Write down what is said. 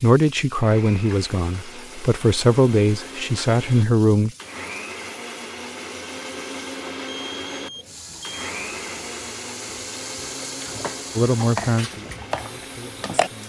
Nor did she cry when he was gone, but for several days she sat in her room a little more fancy.